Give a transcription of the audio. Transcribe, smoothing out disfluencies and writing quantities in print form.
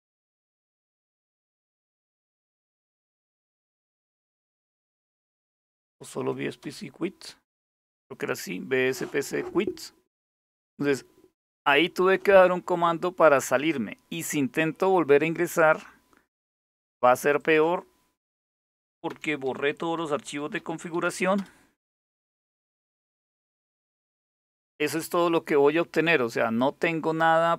O solo BSPC quit. Creo que era así, BSPC quit. Entonces, ahí tuve que dar un comando para salirme. Y si intento volver a ingresar, va a ser peor porque borré todos los archivos de configuración. Eso es todo lo que voy a obtener. O sea, no tengo nada